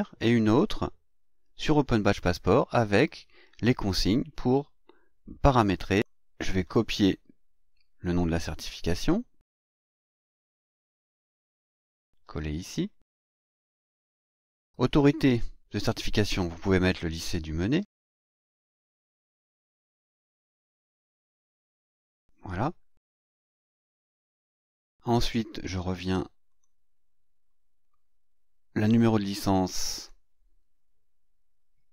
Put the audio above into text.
et une autre sur OpenBatchPassport avec les consignes pour paramétrer. Je vais copier le nom de la certification, coller ici. Autorité de certification, vous pouvez mettre le lycée du Menet. Voilà. Ensuite, je reviens. Le numéro de licence